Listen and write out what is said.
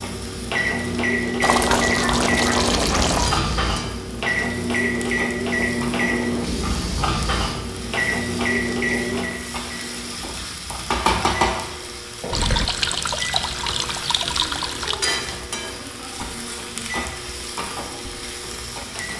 (no speech)